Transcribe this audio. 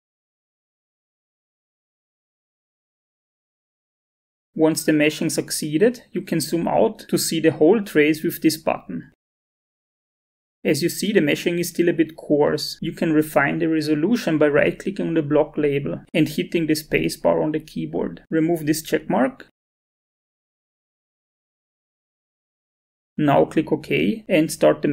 Once the meshing succeeded, you can zoom out to see the whole trace with this button. As you see, the meshing is still a bit coarse. You can refine the resolution by right-clicking on the block label and hitting the spacebar on the keyboard. Remove this checkmark. Now click OK and start the